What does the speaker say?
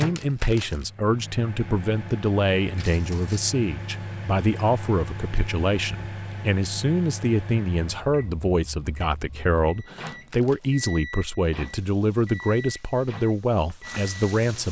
Extreme impatience urged him to prevent the delay and danger of a siege by the offer of a capitulation, and as soon as the Athenians heard the voice of the Gothic herald, they were easily persuaded to deliver the greatest part of their wealth as the ransom